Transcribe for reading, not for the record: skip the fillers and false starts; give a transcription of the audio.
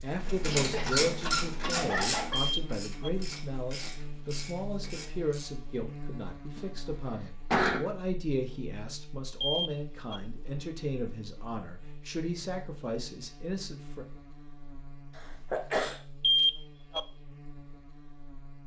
After the most diligent inquiry prompted by the greatest malice, the smallest appearance of guilt could not be fixed upon him. What idea, he asked, must all mankind entertain of his honor, should he sacrifice his innocent friend?